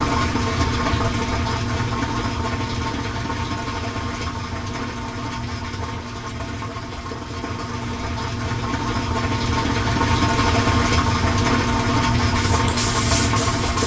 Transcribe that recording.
(no speech)